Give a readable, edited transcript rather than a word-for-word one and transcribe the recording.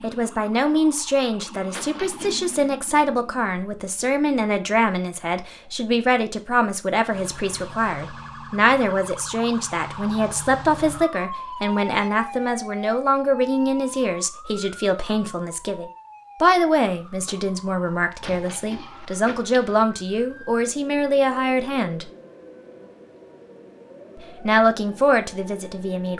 It was by no means strange that a superstitious and excitable Carn, with a sermon and a dram in his head, should be ready to promise whatever his priest required. Neither was it strange that, when he had slept off his liquor, and when anathemas were no longer ringing in his ears, he should feel painful misgiving. "By the way," Mr. Dinsmore remarked carelessly, "does Uncle Joe belong to you, or is he merely a hired hand?" Now looking forward to the visit to Viamede